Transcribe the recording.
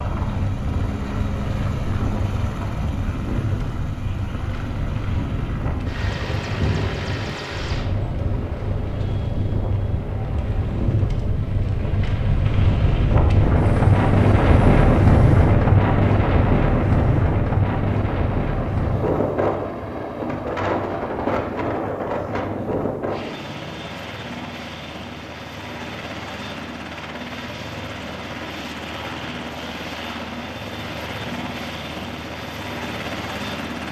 (no speech)